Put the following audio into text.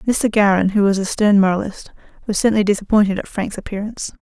Mr. Garin, who was a stern moralist, was certainly disappointed at Frank's appearance.